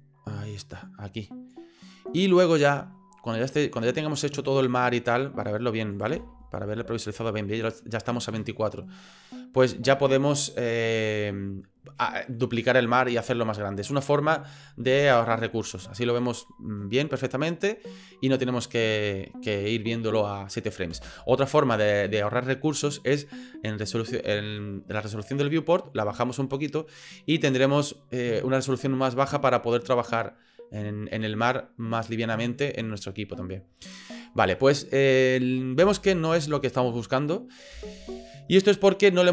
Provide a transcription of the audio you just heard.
Ahí está, aquí. Y luego ya, cuando ya tengamos hecho todo el mar y tal, para verlo bien, ¿vale? Para verlo previsualizado bien, ya estamos a 24. Pues ya podemos duplicar el mar y hacerlo más grande. Es una forma de ahorrar recursos. Así lo vemos bien, perfectamente, y no tenemos que ir viéndolo a 7 frames. Otra forma de ahorrar recursos es en la resolución del viewport, la bajamos un poquito y tendremos una resolución más baja para poder trabajar en el mar más livianamente en nuestro equipo también. Vale, pues vemos que no es lo que estamos buscando. Y esto es porque no le